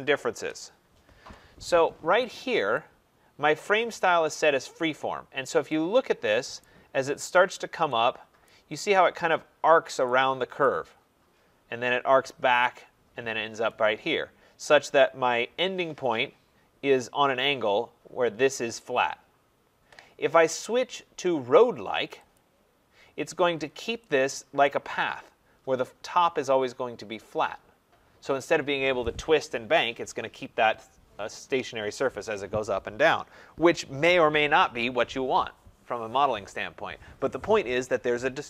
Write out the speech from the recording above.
differences. So right here, my frame style is set as freeform. And so if you look at this, as it starts to come up, you see how it kind of arcs around the curve. And then it arcs back, and then it ends up right here, such that my ending point is on an angle where this is flat. If I switch to road-like, it's going to keep this like a path, where the top is always going to be flat. So instead of being able to twist and bank, it's going to keep that a stationary surface as it goes up and down, which may or may not be what you want from a modeling standpoint. But the point is that there's